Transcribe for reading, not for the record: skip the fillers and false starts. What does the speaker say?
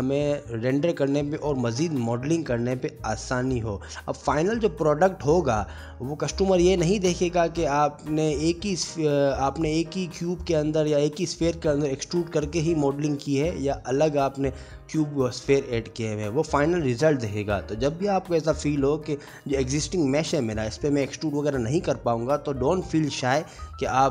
हमें रेंडर करने पे और मज़ीद मॉडलिंग करने पे आसानी हो। अब फाइनल जो प्रोडक्ट होगा वो कस्टमर ये नहीं देखेगा कि आपने एक ही क्यूब के अंदर या एक ही स्फेयर के अंदर एक्सट्रूड करके ही मॉडलिंग की है या अलग आपने क्यूब व स्फेयर ऐड किए हुए हैं, वो फाइनल रिज़ल्ट देखेगा। तो जब भी आपको ऐसा फील हो कि जो एग्जिस्टिंग मैश है मेरा, इस पर मैं एक्सट्रूड वगैरह नहीं कर पाऊँगा, तो डोंट फील शाय कि आप